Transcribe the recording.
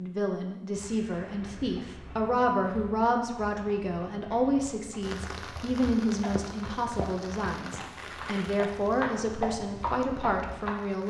Villain, deceiver, and thief, a robber who robs Rodrigo and always succeeds even in his most impossible designs, and therefore is a person quite apart from real life.